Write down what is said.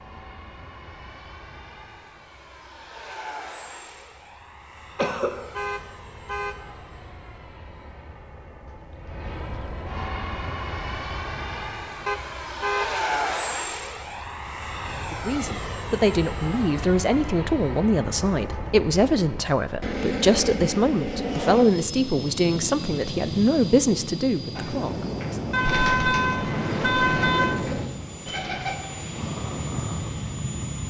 Reason that they do not believe there is anything at all on the other side. It was evident, however, that just at this moment, the fellow in the steeple was doing something that he had no business to do with the clock.